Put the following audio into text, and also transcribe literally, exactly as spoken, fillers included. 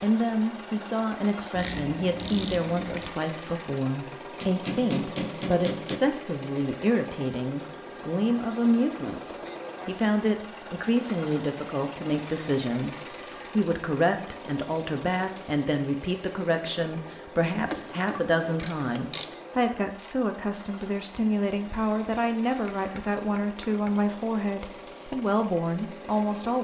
In them he saw an expression he had seen there once or twice before, a faint but excessively irritating gleam of amusement. He found it increasingly difficult to make decisions. He would correct and alter back and then repeat the correction perhaps half a dozen times. I have got so accustomed to their stimulating power that I never write without one or two on my forehead, and well born, almost always.